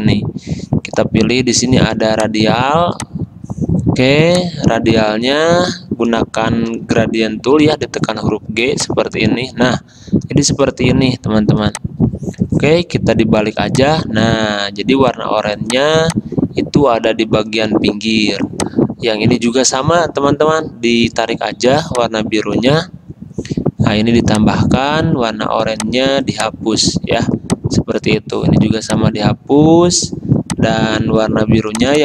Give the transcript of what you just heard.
nih. Kita pilih di sini ada radial. Oke, radialnya gunakan gradient tool ya, ditekan huruf G seperti ini. Nah, jadi seperti ini teman-teman. Oke, kita dibalik aja. Nah, jadi warna oranye itu ada di bagian pinggir. Yang ini juga sama teman-teman, ditarik aja warna birunya. Nah, ini ditambahkan, warna oranye dihapus ya, seperti itu. Ini juga sama dihapus, dan warna birunya